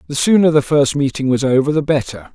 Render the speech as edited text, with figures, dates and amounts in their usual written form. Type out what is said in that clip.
The sooner the first meeting was over, the better.